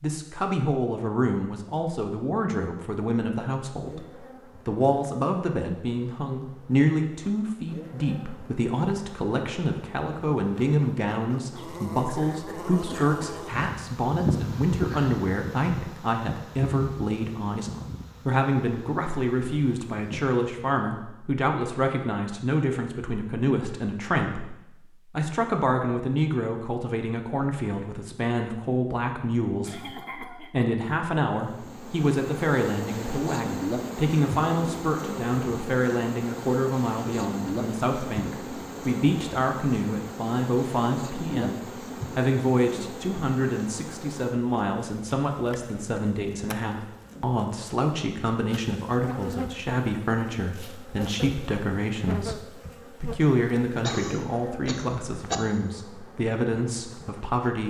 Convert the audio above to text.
This cubbyhole of a room was also the wardrobe for the women of the household, the walls above the bed being hung nearly 2 feet deep with the oddest collection of calico and gingham gowns, bustles, hoop skirts, hats, bonnets, and winter underwear I think I had ever laid eyes on. For having been gruffly refused by a churlish farmer, who doubtless recognized no difference between a canoeist and a tramp, I struck a bargain with a Negro cultivating a cornfield with a span of coal-black mules, and in half an hour he was at the ferry landing with a wagon, taking a final spurt down to a ferry landing a quarter of a mile beyond, on the south bank. We beached our canoe at 5:05 p.m., having voyaged 267 miles in somewhat less than 7 days and a half. Odd, slouchy combination of articles of shabby furniture and cheap decorations, peculiar in the country to all 3 classes of rooms, the evidence of poverty